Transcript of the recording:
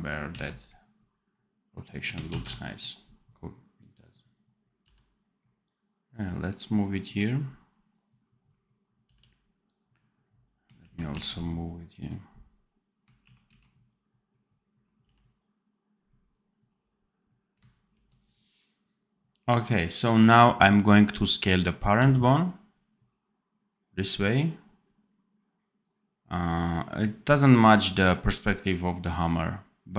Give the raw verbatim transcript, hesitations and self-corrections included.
where that rotation looks nice. Cool. It does. And let's move it here. Let me also move it here. Okay, so now I'm going to scale the parent bone this way. Uh, it doesn't match the perspective of the hammer,